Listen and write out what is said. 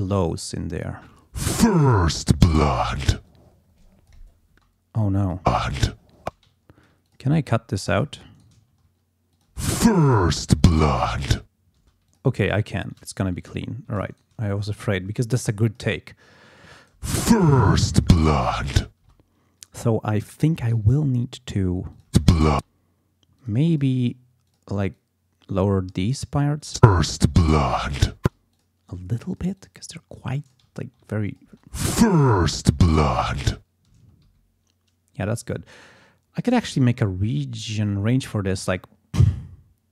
lows in there. First blood. Oh no. Blood. Can I cut this out? First blood. Okay, I can. It's gonna be clean. All right. I was afraid because that's a good take. First blood. So I think I will need to maybe like lower these parts. First blood. A little bit because they're quite like very. First blood. Yeah, that's good. I could actually make a region range for this like